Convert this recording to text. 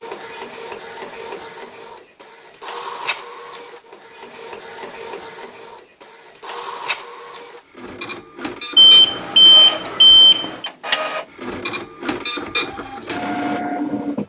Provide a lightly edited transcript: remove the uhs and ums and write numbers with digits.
(no speech)